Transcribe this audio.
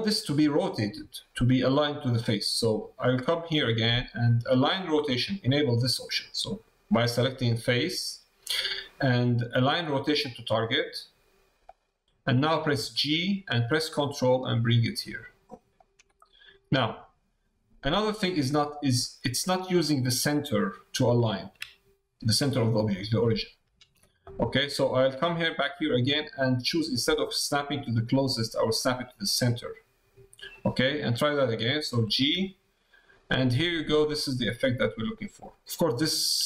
this to be rotated, to be aligned to the face. So I'll come here again and align rotation, enable this option. So by selecting face and align rotation to target, and now press G and press Ctrl and bring it here. Now, another thing is it's not using the center to align, the center of the object, the origin. Okay, so I'll come here, back here again, and choose, instead of snapping to the closest, I will snap it to the center. Okay, and try that again. So G, and here you go. This is the effect that we're looking for. Of course, this